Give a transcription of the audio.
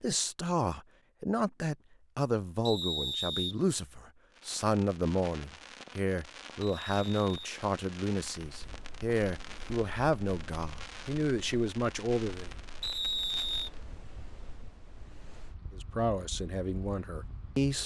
this star, and not that other vulgar one, shall be Lucifer, son of the morning. Here we will have no chartered lunacies. Here we will have no God. He knew that she was much older than him. His prowess in having won her. He